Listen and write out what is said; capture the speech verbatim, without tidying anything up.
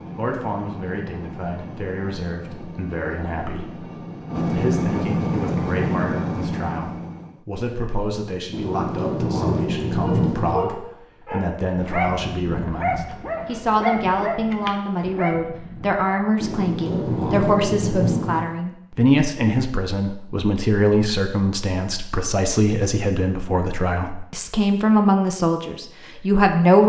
Lord Fawn was very dignified, very reserved, and very unhappy. In his thinking, he was the great martyr of this trial. Was it proposed that they should be locked up till somebody should come from Prague, and that then the trial should be recommenced? He saw them galloping along the muddy road, their armors clanking, their horses' hoofs clattering. Phineas, in his prison, was materially circumstanced precisely as he had been before the trial. This came from among the soldiers. You have no